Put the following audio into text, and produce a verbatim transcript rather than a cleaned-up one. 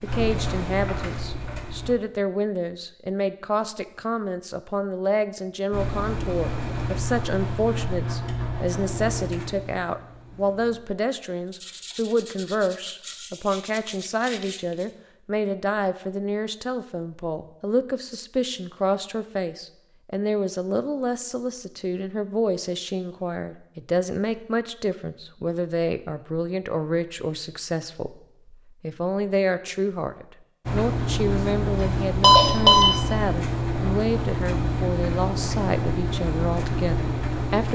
The caged inhabitants stood at their windows and made caustic comments upon the legs and general contour of such unfortunates as necessity took out, while those pedestrians who would converse, upon catching sight of each other, made a dive for the nearest telephone pole. A look of suspicion crossed her face, and there was a little less solicitude in her voice as she inquired, "It doesn't make much difference whether they are brilliant or rich or successful, if only they are true-hearted." Nor could she remember when he had not turned in the saddle and waved at her before they lost sight of each other altogether.